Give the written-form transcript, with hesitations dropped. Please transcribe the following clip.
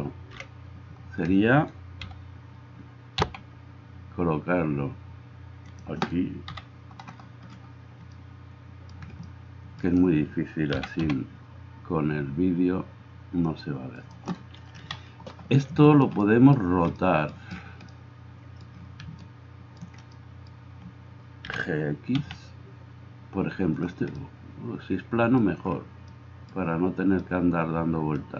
sería colocarlo aquí, que es muy difícil, así con el vídeo no se va a ver. Esto lo podemos rotar, GX, por ejemplo, este, si es plano mejor, para no tener que andar dando vueltas.